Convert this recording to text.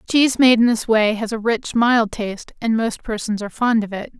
Cheese made in this way has a rich, mild taste, and most persons are fond of it.